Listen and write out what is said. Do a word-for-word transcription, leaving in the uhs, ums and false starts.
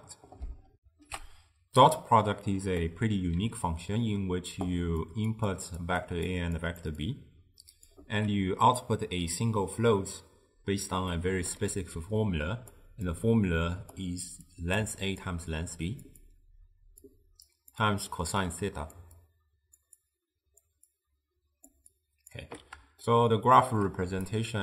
Dot product is a pretty unique function in which you input vector A and vector B, and you output a single float based on a very specific formula, and the formula is length A times length B times cosine theta. Okay, so the graph representation